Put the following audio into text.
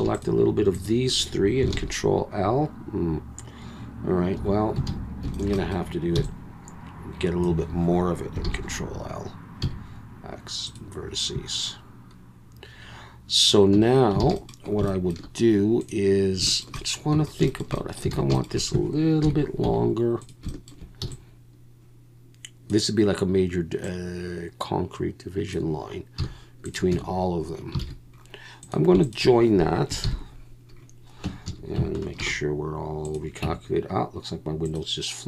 select a little bit of these three and Control L. All right, well, I'm gonna have to do it, get a little bit more of it than Control L. X vertices. So now what I would do is, I just want to think about, I think I want this a little bit longer. This would be like a major concrete division line between all of them. I'm going to join that and make sure we're all recalculated. Looks like my window's just